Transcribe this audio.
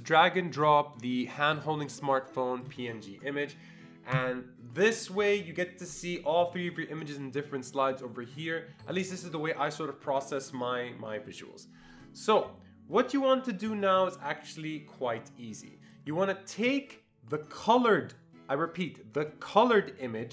drag and drop the hand-holding smartphone PNG image, and this way you get to see all three of your images in different slides over here. At least this is the way I sort of process my visuals. So what you want to do now is actually quite easy. You want to take the colored, I repeat, the colored image